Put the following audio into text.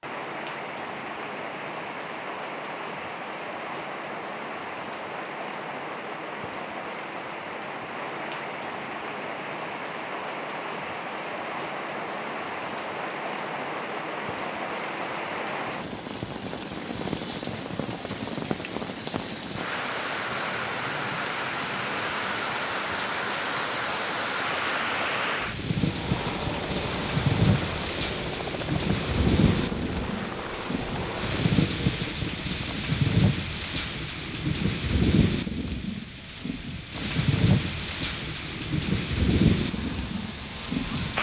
(no speech)